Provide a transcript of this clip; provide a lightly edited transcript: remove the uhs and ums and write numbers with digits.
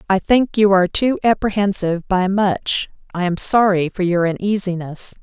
I think you are too apprehensive by much. I am sorry for your uneasiness.